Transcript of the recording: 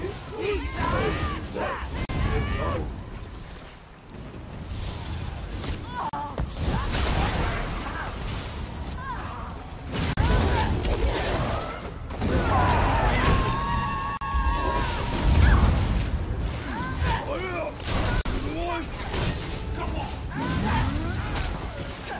(no speech)